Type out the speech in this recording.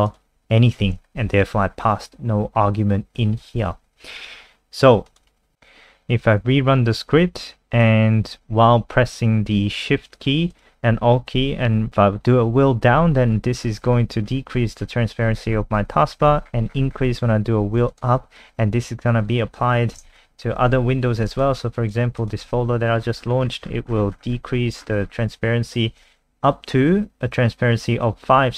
anything, and therefore I passed no argument in here. So if I rerun the script, and while pressing the Shift key and Alt key, and if I do a wheel down, then this is going to decrease the transparency of my taskbar and increase when I do a wheel up, and this is going to be applied to other windows as well. So for example, this folder that I just launched, it will decrease the transparency up to a transparency of 5.